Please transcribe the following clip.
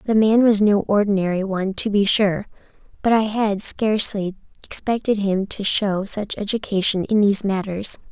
The man was no ordinary one, to be sure, but I had scarcely expected him to show such education in these matters.